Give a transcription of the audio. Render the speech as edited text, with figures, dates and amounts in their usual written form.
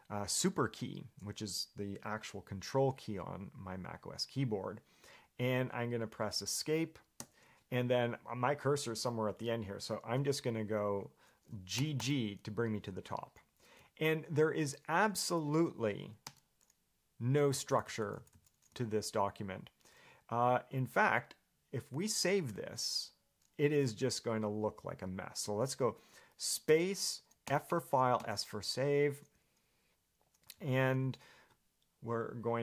super key, which is the actual control key on my macOS keyboard. And I'm going to press escape. And then my cursor is somewhere at the end here. So I'm just going to go GG to bring me to the top. And there is absolutely no structure to this document. In fact, if we save this, it is just going to look like a mess. So let's go space, F for file, S for save. And we're going